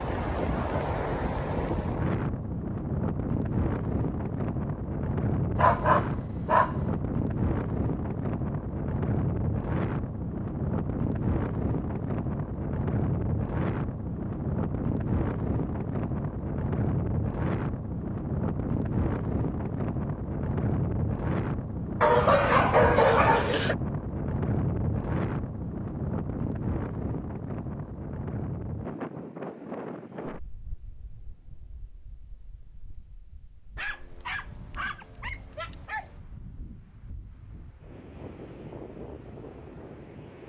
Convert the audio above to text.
(no speech)